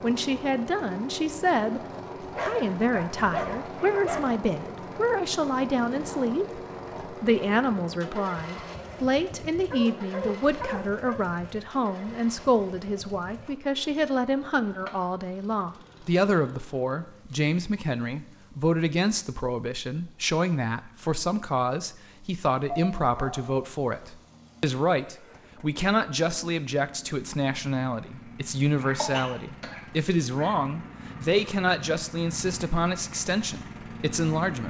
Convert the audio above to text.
When she had done, she said, "I am very tired. Where is my bed, where I shall lie down and sleep?" The animals replied. Late in the evening, the woodcutter arrived at home and scolded his wife because she had let him hunger all day long. The other of the four, James McHenry, voted against the prohibition, showing that, for some cause, he thought it improper to vote for it. He is right. We cannot justly object to its nationality, its universality. If it is wrong, they cannot justly insist upon its extension, its enlargement.